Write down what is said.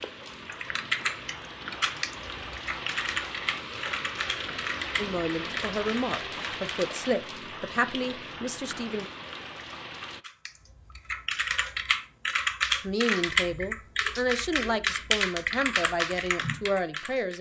A moment for her remark, her foot slipped, but happily Mr. Stephen communion table, and I shouldn't like to spoil my temper by getting up too early prayers